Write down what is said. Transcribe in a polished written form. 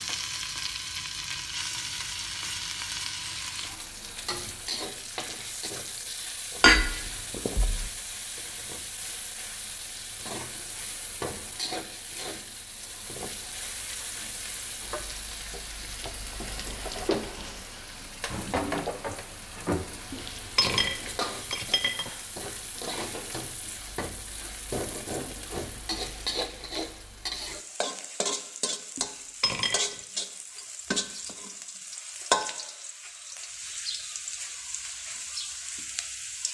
(no speech)